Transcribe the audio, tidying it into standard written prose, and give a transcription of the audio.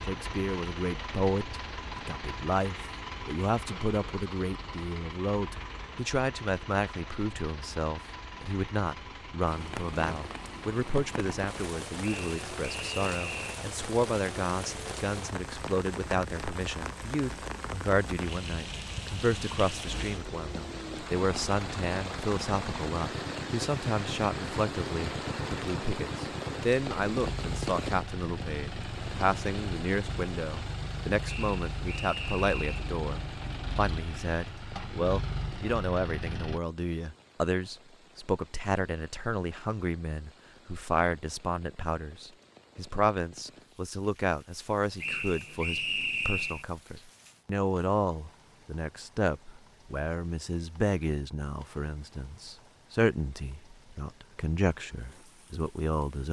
Shakespeare was a great poet, he copied life, but you have to put up with a great deal of load. He tried to mathematically prove to himself that he would not run from a battle. When reproached for this afterwards, they usually expressed sorrow, and swore by their gods that the guns had exploded without their permission. The youth, on guard duty one night, conversed across the stream with one of them. They were a sun-tanned, philosophical lot, who sometimes shot reflectively at the blue pickets. Then I looked and saw Captain Littlepage passing the nearest window. The next moment, he tapped politely at the door. Finally, he said, "Well, you don't know everything in the world, do you?" Others spoke of tattered and eternally hungry men who fired despondent powders. His province was to look out as far as he could for his personal comfort. Know it all. The next step. Where Mrs. Begg is now, for instance. Certainty, not conjecture, is what we all deserve.